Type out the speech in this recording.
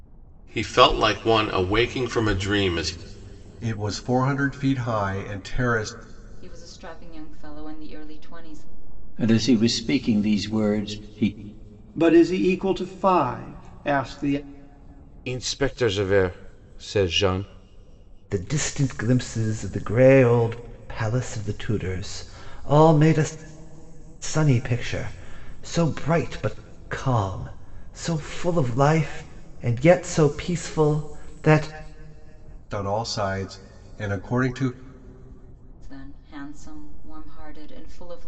He felt like one awaking from a dream. It was 400 feet high and terraced. He was a strapping young fellow in the early 20s. And as he was speaking these words, he... But is he equal to 5? Asked the... Inspector Javert, said Jean. The distant glimpses of the grey old palace of the Tudors all made a sunny picture, so bright but calm, so full of life, and yet so peaceful that... on all sides, and according to... Then handsome, warm-hearted, and full of